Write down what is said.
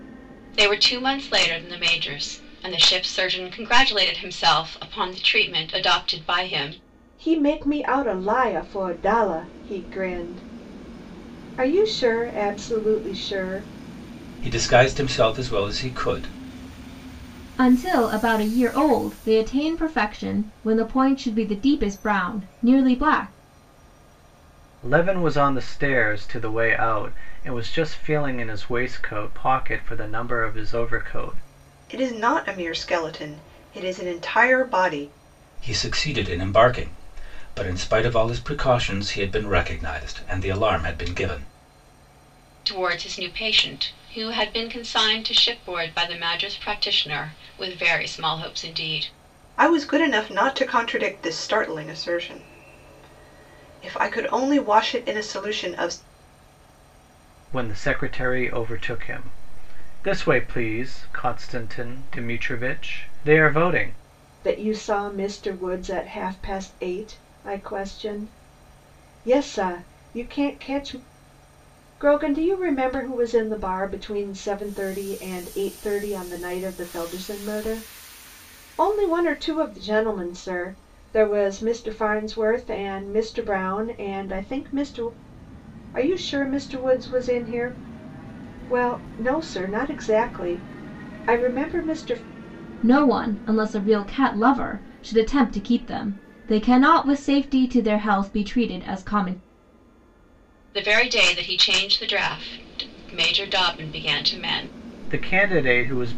They were 2 months later than the Major's, and the ship's surgeon congratulated himself upon the treatment adopted by him. "He make me out a liar for $1, he grinned. "Are you sure, absolutely sure?" He disguised himself as well as he could. Until about a year old, they attain perfection, when the point should be the deepest brown, nearly black. Levin was on the stairs to the way out, and was just feeling in his waistcoat pocket for the number of his overcoat. "It is not a mere skeleton. It is an entire body." He succeeded in embarking, but in spite of all his precautions he had been recognized, and the alarm had been given. Towards his new patient, who had been consigned to shipboard by the Madras practitioner, with very small hopes indeed. I was good enough not to contradict this startling assertion. If I could only wash it in a solution of... When the secretary overtook him. "This way, please, Konstantin Dmitrievich. They are voting." "That you saw Mr. Woods at 8:30, I questioned. "Yes, sir. You can't catch... Grogan, do you remember who was in the bar between 7:30 and 8:30 on the night of the Felderson murder?" "Only 1 or 2 of the gentlemen, sir. There was Mr. Farnsworth and Mr. Brown, and I think Mr. Are you sure Mr. Woods was in here?" "Well, no, sir, not exactly. I remember Mr. No one, unless a real cat lover, should attempt to keep them. They cannot with safety to their health be treated as common. The very day that he changed the draft, Major Dobbin began to mend. The candidate who was